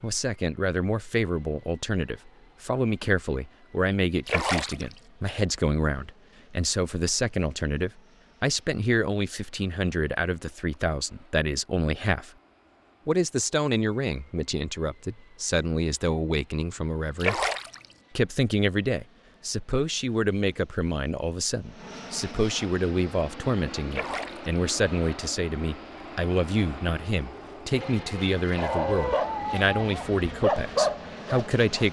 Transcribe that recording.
A second, rather more favorable alternative. Follow me carefully, or I may get confused again. My head's going round. And so for the second alternative, I spent here only 1,500 out of the 3,000. That is, only half. What is the stone in your ring? Mitchie interrupted, suddenly as though awakening from a reverie. Kept thinking every day. Suppose she were to make up her mind all of a sudden. Suppose she were to leave off tormenting you, and were suddenly to say to me, I love you, not him. Take me to the other end of the world, and I'd only 40 kopecks. How could I take